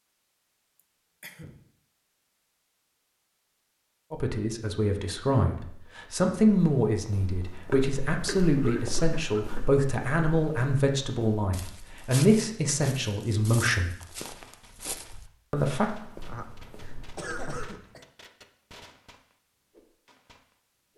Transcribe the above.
Properties as we have described. Something more is needed, which is absolutely essential both to animal and vegetable life, and this essential is motion. The fact